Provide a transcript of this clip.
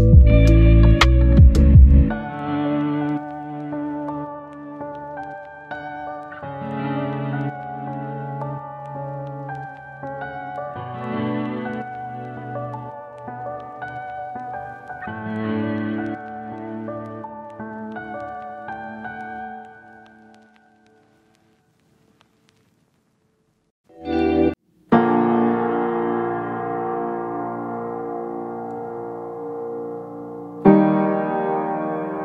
(no speech)